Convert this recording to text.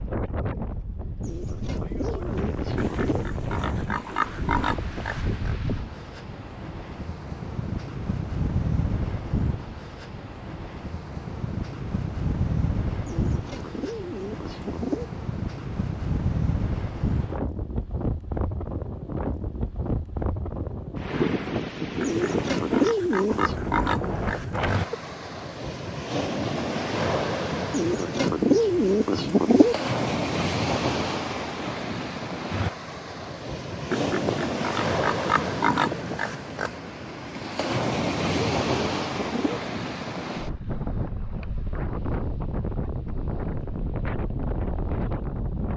(no speech)